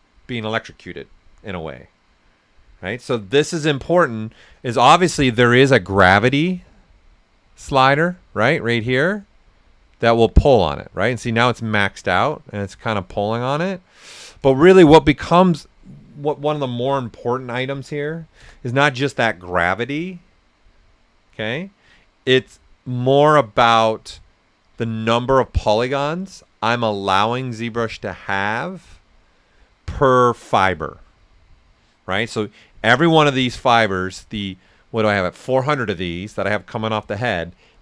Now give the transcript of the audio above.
being electrocuted in a way, right? So this is important, is obviously there is a gravity slider, right here, that will pull on it, right? And see, now it's maxed out and it's kind of pulling on it. But really what becomes one of the more important items here is not just that gravity, okay? It's more about the number of polygons I'm allowing ZBrush to have per fiber, right? So every one of these fibers, what do I have at 400 of these that I have coming off the head,